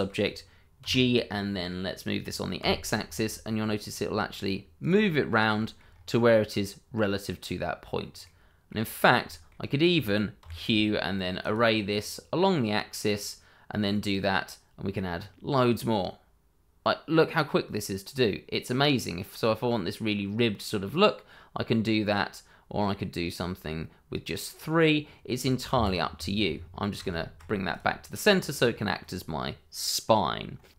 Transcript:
subject G, and then let's move this on the x-axis, and you'll notice it will actually move it round to where it is relative to that point. And in fact, I could even hue and then array this along the axis and then do that, and we can add loads more. Like, look how quick this is to do. It's amazing. If I want this really ribbed sort of look, I can do that, or I could do something with just 3. It's entirely up to you. I'm just going to bring that back to the center so it can act as my spine.